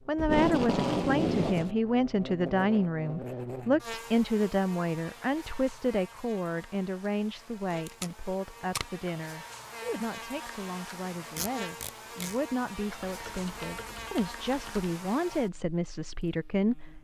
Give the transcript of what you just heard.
When the matter was explained to him, he went into the dining room, looked into the dumbwaiter, untwisted a cord, and arranged the weight, and pulled up the dinner. It would not take so long to write his letter, and would not be so expensive. "That is just what he wanted," said Mrs. Peterkin.